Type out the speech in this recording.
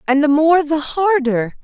And the more, the harder.